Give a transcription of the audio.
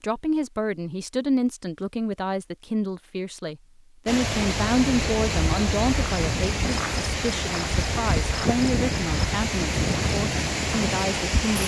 Dropping his burden, he stood an instant looking with eyes that kindled fiercely. Then he came bounding toward them, undaunted by a hatred, suspicion and surprise plainly written on the countenances before him, and with eyes that kindled